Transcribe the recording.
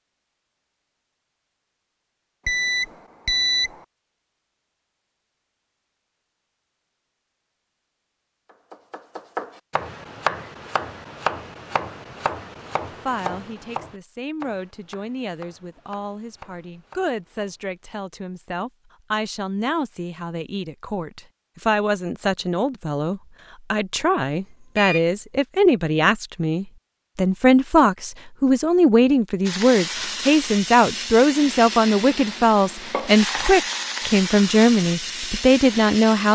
He takes the same road to join the others with all his party. Good, says Drakestail to himself. I shall now see how they eat at court. If I wasn't such an old fellow, I'd try. That is, if anybody asked me. Then Friend Fox, who was only waiting for these words, hastens out, throws himself on the wicked fowls, and quick came from Germany, but they did not know how